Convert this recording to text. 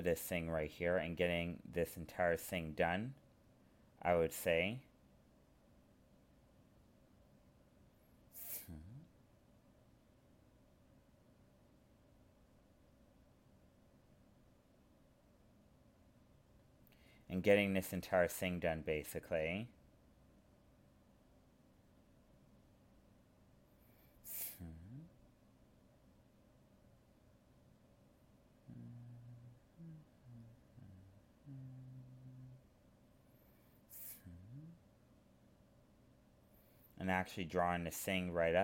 this thing right here and getting this entire thing done, I would say. And getting this entire thing done, basically. And actually drawing this thing right up.